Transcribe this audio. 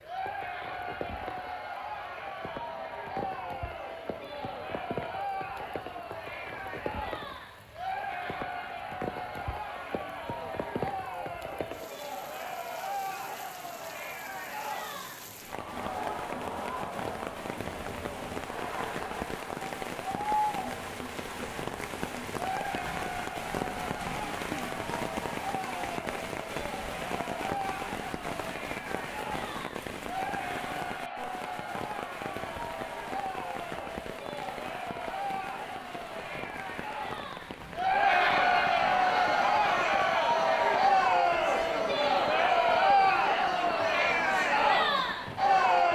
(no speech)